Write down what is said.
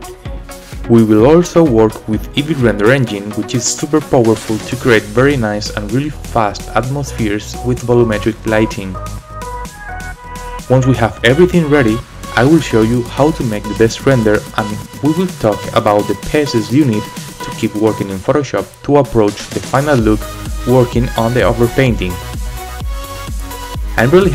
We will also work with Eevee Render Engine, which is super powerful to create very nice and really fast atmospheres with volumetric lighting. Once we have everything ready, I will show you how to make the best render, and we will talk about the pieces you need to keep working in Photoshop to approach the final look working on the overpainting. I'm really